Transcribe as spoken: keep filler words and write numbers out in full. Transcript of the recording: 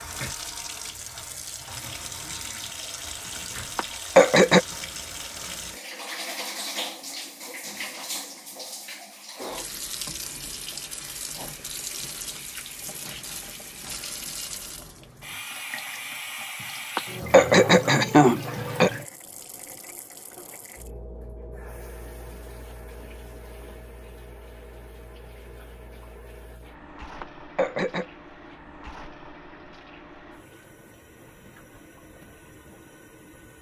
(no speech)